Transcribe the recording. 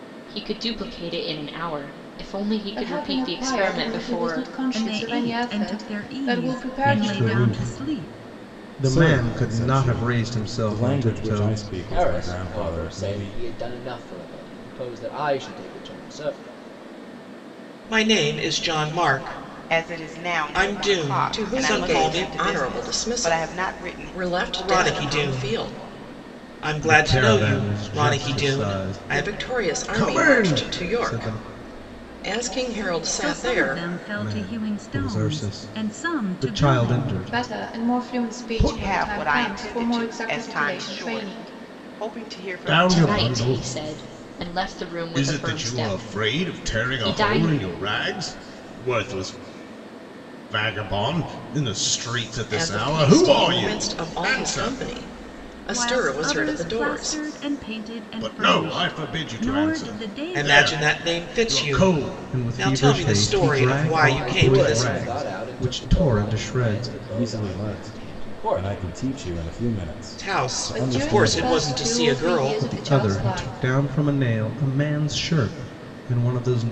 He could duplicate it in an hour. If only he could repeat the experiment before. And they ate and took their ease, and lay down to sleep. The man could not have raised himself on tiptoe. Harris, however, said he had done enough for a bit, and proposed that I should take the turn of service. My name is John Mark. As it is now, I'm doomed. Some call me honorable dismissal, but I have not written. We're left dead on the field. I'm glad to know you, Ronicky Dune. A victorious army marched to York. As King Harold sat there, some of them fell to hewing stones, and some to the child entered. Better and more fluent speech you have what I intended to as time short. Hoping to hear from tonight, he said, and left the room with a firm step. Is it that you are afraid of tearing a hole in your rags? Worthless vagabond in the streets at this hour. Who are you? Answer. A stir was heard at the doors. But no, I forbid you to answer. Imagine that name fits you. Now tell me the story of why you came to this which tore into shreds. Easily learned. And I can teach you in a few minutes. House. Of course it wasn't to see a girl. The other took down from a nail a man's shirt in one of those